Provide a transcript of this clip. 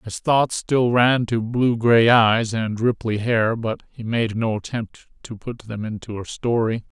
His thoughts still ran to blue-gray eyes and ripply hair, but he made no attempt to put them into a story.